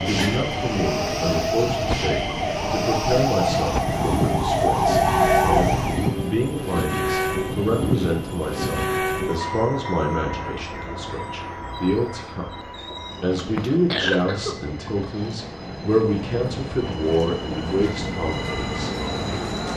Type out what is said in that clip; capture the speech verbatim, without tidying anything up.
It is enough for me, unfortunate fate, to prepare myself for the disgrace, and, being Pleiades, to represent to myself, as far as my imagination can stretch, the ill to come. As we do with jousts and tiltings, where we counterfeit war in the greatest politics,